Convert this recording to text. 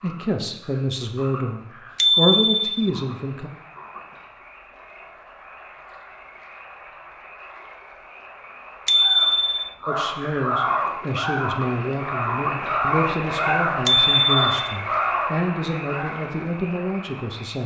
a kiss from Mrs. Wardour, or a little teasing from such slurs as she was now walking lives in his farmhouse in Green Street, and is a member of the Entomological Society.